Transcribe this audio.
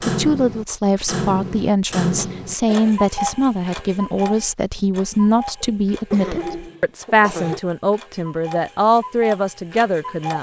The two little slaves barred the entrance, saying that his mother had given orders that he was not to be admitted. It's fastened to an oak timber that all three of us together could not